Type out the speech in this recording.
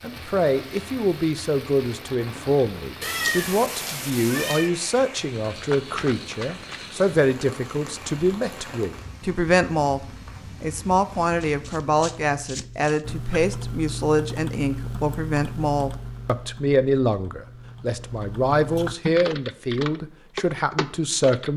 And pray, if you will be so good as to inform me, with what view are you searching after a creature so very difficult to be met with? To prevent mold. A small quantity of carbolic acid added to paste, mucilage, and ink will prevent mold. Not me any longer, lest my rivals here in the field should happen to circumvent